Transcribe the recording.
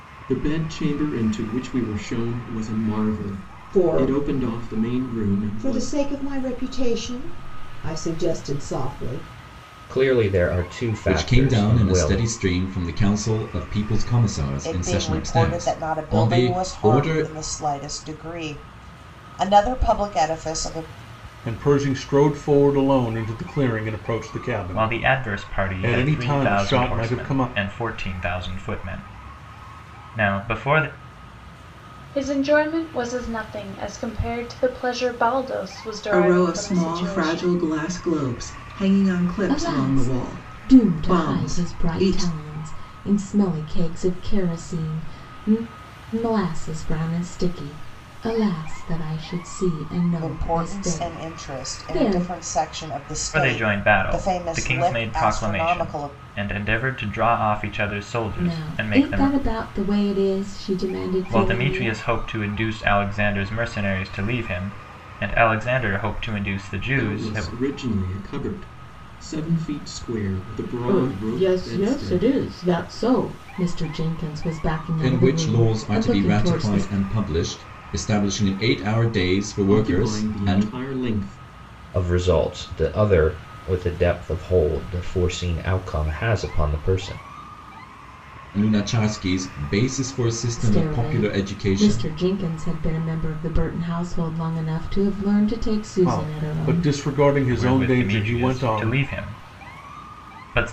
The bedchamber into which we were shown was a marvel. It opened off the main room and for the sake of my reputation, I suggested softly. Clearly there are two factors. Which came down in a steady stream from the Council of People's Commissars in session extends. That not a building was harmed in the slightest degree. Another public edifice of a... And Pershing strode forward alone into the clearing and approached the cabin. While the adverse party had 3,000 horsemen and 14,000 footmen. Now, before the... His enjoyment was as nothing as compared to the pleasure Baldos was deriving from the situation. A row of small, fragile glass globes hanging on clips along the wall. Doomed to hide his bright talons in smelly cakes of kerosene, molasses brown and sticky. Alas, that I should see and know importance and interest in a different section of the state. Before they joined battle, the kings made proclamation and endeavored to draw off each other's soldiers and make them... Ain't that about the way it is? She demanded. While Demetrius hoped to induce Alexander's mercenaries to leave him, and Alexander hoped to induce the Jews... It was originally a cupboard, 7 feet square, with a broad rope. Yes, it is. That's so. Mr. Jenkins was backing out. In which laws are to be ratified and published, establishing an 8-hour days for workers and entire length of results, the other with the depth of hold the foreseen outcome has upon the person. Lunacharsky's basis for a system of popular education. Mr. Jenkins had been a member of the Burton household long enough to have learned to take Susan at her own. But disregarding his own danger, he went on to leave him. But